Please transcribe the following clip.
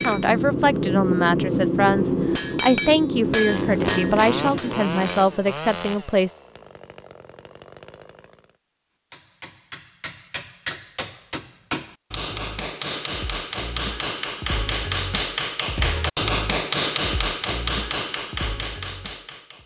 I've reflected on the matter, said Franz. I thank you for your courtesy, but I shall content myself with accepting a place.